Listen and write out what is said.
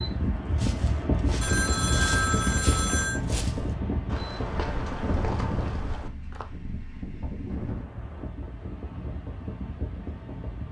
(no speech)